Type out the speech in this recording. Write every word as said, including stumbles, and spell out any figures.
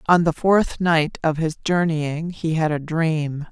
On the fourth night of his journeying he had a dream.